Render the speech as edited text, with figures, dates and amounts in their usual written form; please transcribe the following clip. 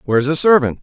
Where's the servant?